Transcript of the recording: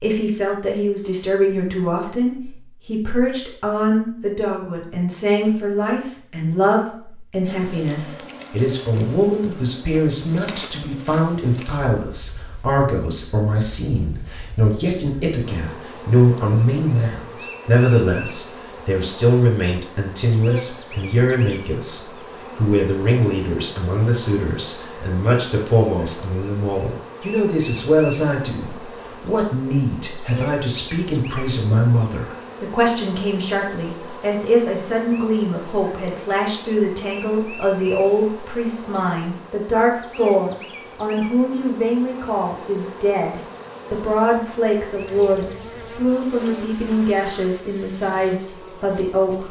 If he felt that he was disturbing her too often, he perched on the dogwood and sang for life and love and happiness. It is for a woman whose peer is not to be found in Hylas, Argos, or Mycene, nor yet in Ithaca, nor on the mainland. Nevertheless, there still remained Antinous and Eurymachus, who were the ringleaders among the suitors, and much the foremost among them all. You know this as well as I do. What need have I to speak in praise of my mother? The question came sharply, as if a sudden gleam of hope had flashed through the tangle of the old priest's mind. The dark Thor, on whom you vainly call, is dead. The broad flakes of wood flew from the deepening gashes in the sides of the oak